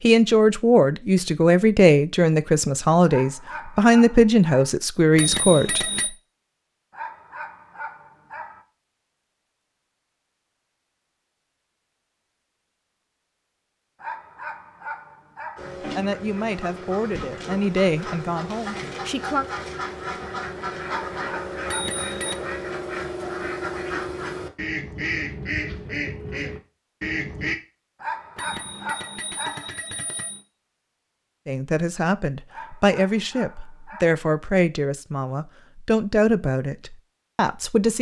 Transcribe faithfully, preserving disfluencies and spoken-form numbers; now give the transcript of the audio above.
He and George Ward used to go every day during the Christmas holidays behind the pigeon house at Squery's Court. And that you might have boarded it any day and gone home. She clung. That has happened by every ship. Therefore pray, dearest Mawa, don't doubt about it. Cats would deceive